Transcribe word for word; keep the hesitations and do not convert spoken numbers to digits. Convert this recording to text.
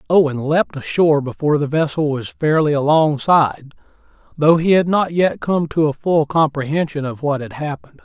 Owen leapt ashore before the vessel was fairly alongside, though he had not yet come to a full comprehension of what had happened.